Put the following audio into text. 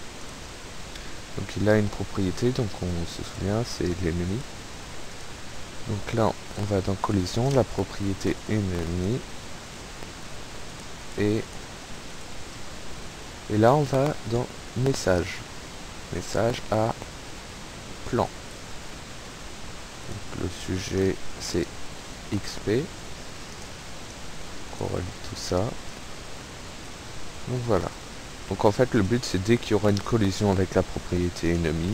Donc il a une propriété, donc on se souvient, c'est l'ennemi. Donc là on va dans collision, la propriété ennemi. Et là on va dans message. Message à plan. Donc, le sujet c'est XP. On relie tout ça. Donc voilà. Donc en fait le but c'est dès qu'il y aura une collision avec la propriété ennemie,